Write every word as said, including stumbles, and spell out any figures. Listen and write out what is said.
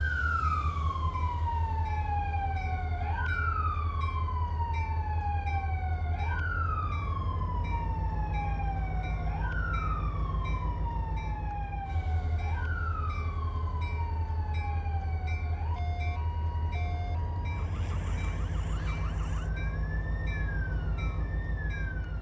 (no speech)